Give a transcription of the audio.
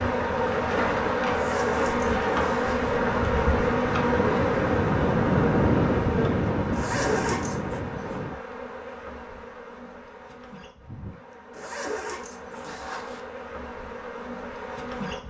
(no speech)